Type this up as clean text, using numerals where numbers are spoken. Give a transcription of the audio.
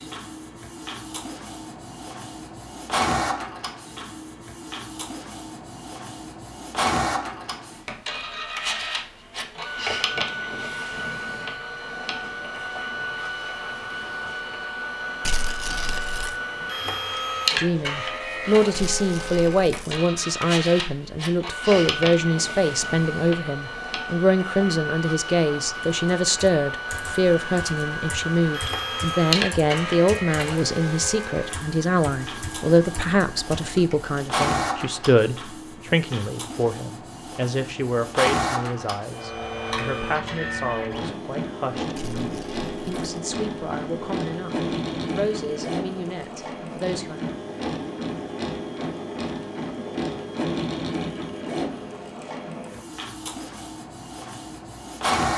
Dreaming, nor did he seem fully awake when once his eyes opened and he looked full at Virginie's face bending over him, and growing crimson under his gaze, though she never stirred, for fear of hurting him if she moved. And then, again, the old man was in his secret, and his ally, although perhaps but a feeble kind of thing. She stood, shrinkingly, before him, as if she were afraid to meet his eyes, and her passionate sorrow was quite hushed. Pinks and sweetbriar were common enough, roses and mignonette, those kind of...